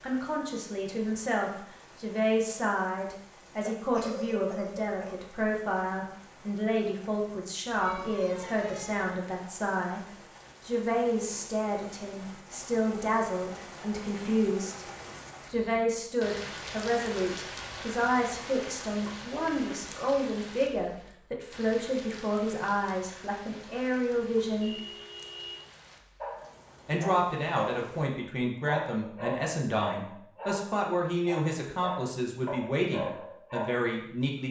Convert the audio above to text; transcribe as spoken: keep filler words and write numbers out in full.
Unconsciously to himself Gervase sighed, as he caught a view of her delicate profile, and Lady Fulkeward's sharp ears heard the sound of that sigh. Gervase stared at him, still dazzled and confused. Gervase stood irresolute, his eyes fixed on the wondrous golden figure that floated before his eyes like an aerial vision, and dropped it out at a point between Grantham and Essendine, a spot where he knew his accomplices would be waiting, a very neatly